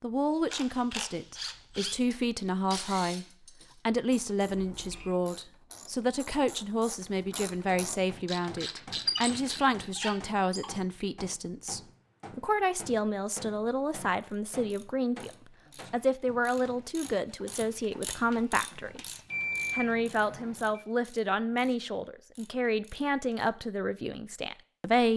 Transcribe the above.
The wall which encompassed it is 2.5 feet high and at least 11 inches broad, so that a coach and horses may be driven very safely round it, and it is flanked with strong towers at 10 feet distance. The Cordi steel mills stood a little aside from the city of Greenfield, as if they were a little too good to associate with common factories. Henry felt himself lifted on many shoulders and carried panting up to the reviewing stand.